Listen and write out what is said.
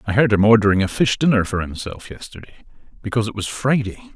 I heard him ordering a fish dinner for himself yesterday, because it was Friday.